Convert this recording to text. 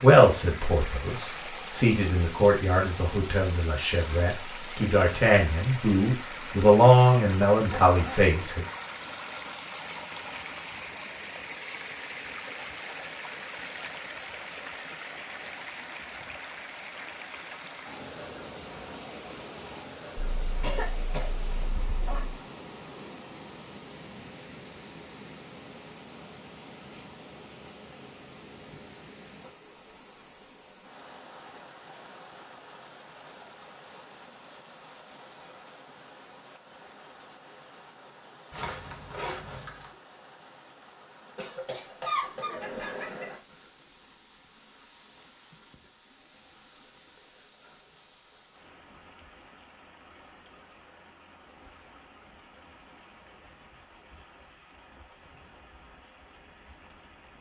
"Well," said Porthos, seated in the courtyard of the Hôtel de la Chevrette, to D'Artagnan, who, with a long and melancholy face,